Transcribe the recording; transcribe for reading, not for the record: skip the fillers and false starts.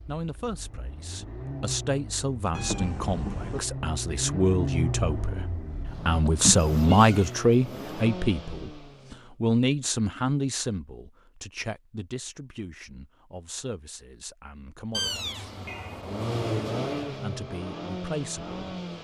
Now, in the first place, a state so vast and complex as this world utopia, and with so migratory a people, will need some handy symbol to check the distribution of services and commodities, and to be replaceable